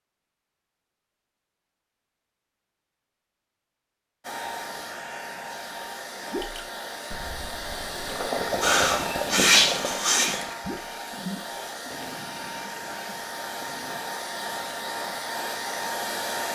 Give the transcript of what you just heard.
(no speech)